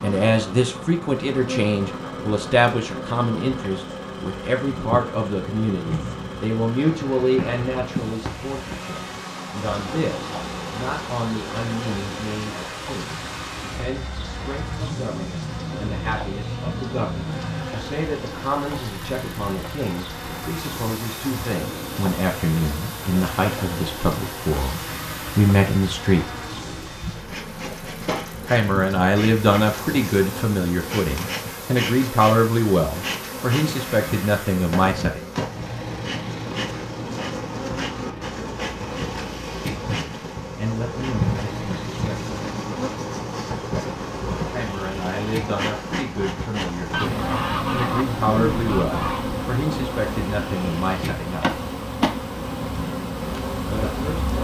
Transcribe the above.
and as this frequent interchange will establish a common interest with every part of the community, they will mutually and naturally support each other. And on this, not on the unmeaning name of king, depends the strength of government and the happiness of the governed. To say that the commons is a check upon the king presupposes two things. One afternoon, in the height of this public quarrel, we met in the street. Kramer and I lived on a pretty good familiar footing, and agreed tolerably well, for he suspected nothing of my side. And let me know Kramer and I lived on a pretty good familiar footing, and agreed tolerably well, for he suspected nothing of my setting up.